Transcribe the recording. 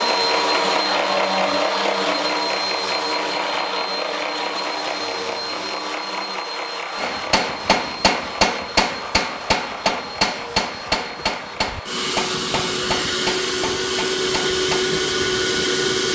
(no speech)